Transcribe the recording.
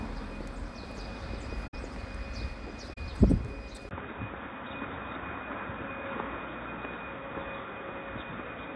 (no speech)